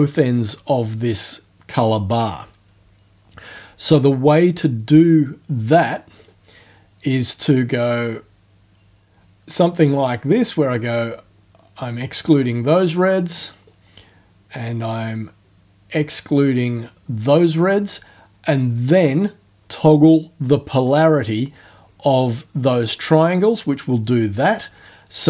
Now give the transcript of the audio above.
both ends of this color bar. So the way to do that is to go something like this, where I go, I'm excluding those reds and I'm excluding those reds, and then toggle the polarity of those triangles, which will do that. So